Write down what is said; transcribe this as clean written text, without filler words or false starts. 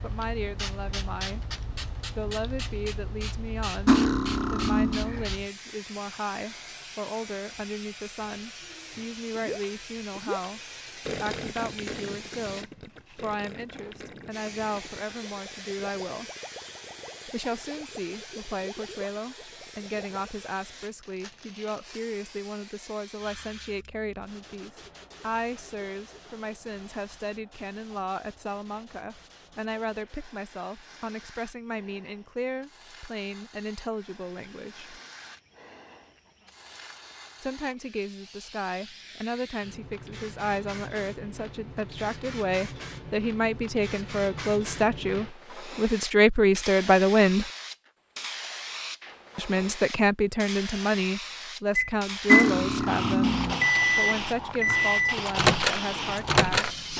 but mightier than love am I. Though love it be that leads me on, then my known lineage is more high, or older underneath the sun. Use me rightly, few know how. To act without me fewer still, for I am interest, and I vow forevermore to do thy will. We shall soon see, replied Corchuelo, and getting off his ass briskly, he drew out furiously one of the swords the licentiate carried on his beast. I, sirs, for my sins have studied canon law at Salamanca, and I rather pick myself on expressing my mean in clear, plain, and intelligible language. Sometimes he gazes at the sky, and other times he fixes his eyes on the earth in such an abstracted way that he might be taken for a clothed statue, with its drapery stirred by the wind. That can't be turned into money, lest Count Durlos have them. But when such gifts fall to one that has hard cash,